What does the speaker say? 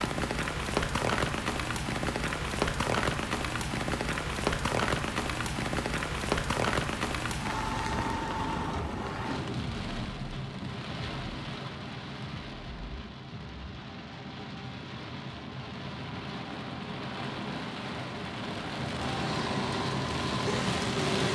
(no speech)